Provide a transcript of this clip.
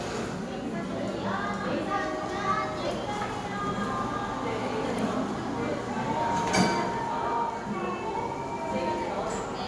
(no speech)